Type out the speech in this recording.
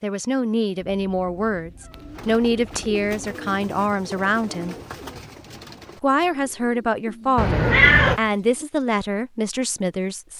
There was no need of any more words, no need of tears or kind arms around him. "Squire has heard about your father, and this is the letter Mr. Smithers